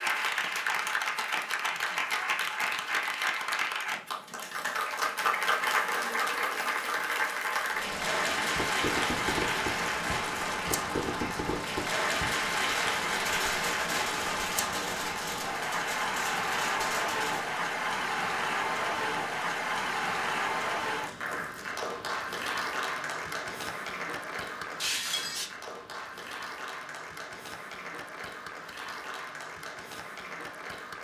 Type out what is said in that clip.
(no speech)